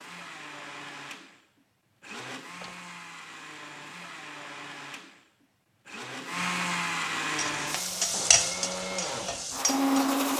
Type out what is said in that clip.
(no speech)